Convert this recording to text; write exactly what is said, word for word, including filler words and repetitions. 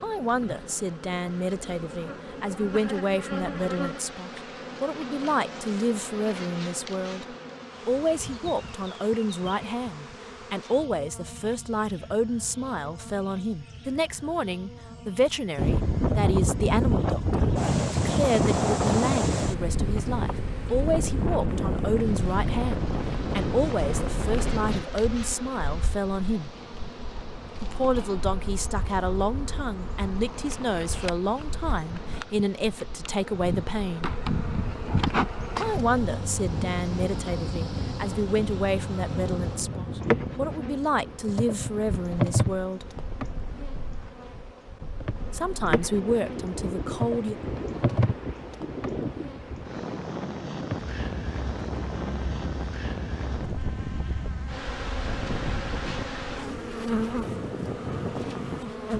I wonder, said Dan meditatively, as we went away from that redolent spot, what it would be like to live forever in this world. Always he walked on Odin's right hand, and always the first light of Odin's smile fell on him. The next morning, the veterinary, that is, the animal doctor, declared that he would be lame for the rest of his life. Always he walked on Odin's right hand, and always the first light of Odin's smile fell on him. The poor little donkey stuck out a long tongue and licked his nose for a long time in an effort to take away the pain. I wonder, said Dan meditatively, as we went away from that redolent spot, what it would be like to live forever in this world. Sometimes we worked until the cold...